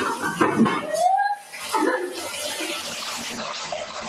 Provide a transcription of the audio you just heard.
(no speech)